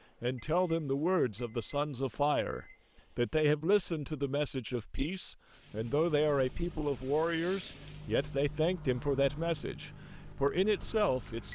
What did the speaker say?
and tell them the words of the sons of fire, that they have listened to the message of peace, and though they are a people of warriors, yet they thanked him for that message. For in itself it